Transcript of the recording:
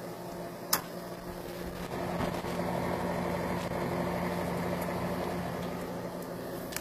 (no speech)